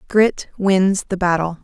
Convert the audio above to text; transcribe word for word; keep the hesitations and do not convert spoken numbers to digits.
Grit wins the battle.